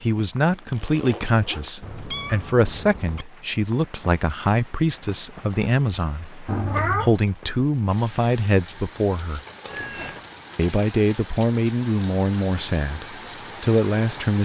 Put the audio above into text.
He was not completely conscious, and for a second she looked like a high priestess of the Amazon, holding 2 mummified heads before her. Day by day the poor maiden grew more and more sad, till at last her